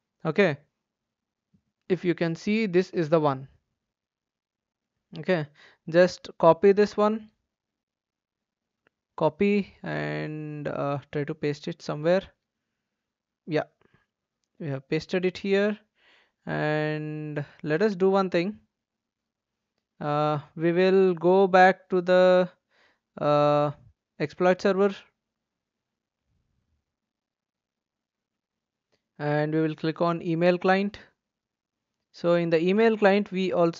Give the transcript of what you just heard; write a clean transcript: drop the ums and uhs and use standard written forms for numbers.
Okay, if you can see, this is the one. Okay, just copy this one, copy, and try to paste it somewhere. Yeah, we have pasted it here. And let us do one thing. We will go back to the exploit server, and we will click on email client. So in the email client, we also